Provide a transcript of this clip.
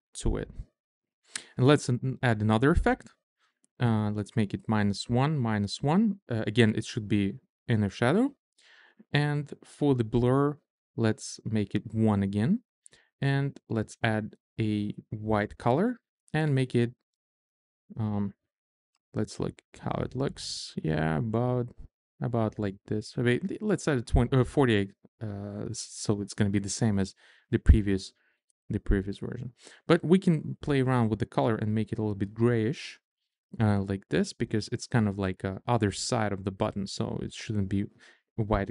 to it. And let's add another effect. Let's make it -1, -1. Again, it should be inner shadow. And for the blur, let's make it 1 again. And let's add a white color and make it, let's look how it looks. Yeah, about like this. Let's add a 48, so it's going to be the same as the previous version. But we can play around with the color and make it a little bit grayish, like this, because it's kind of like other side of the button, so it shouldn't be white